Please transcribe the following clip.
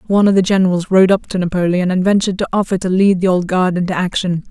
One of the generals rode up to Napoleon and ventured to offer to lead the Old Guard into action.